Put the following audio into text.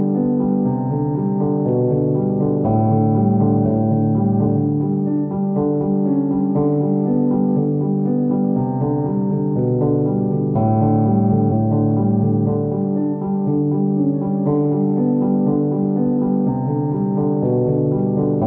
(no speech)